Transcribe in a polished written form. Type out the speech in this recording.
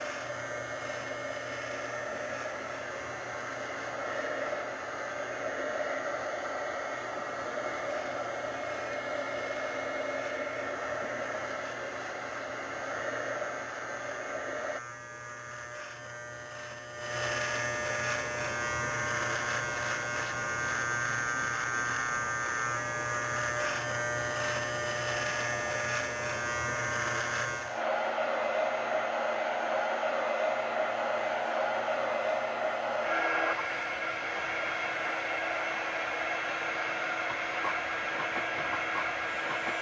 (no speech)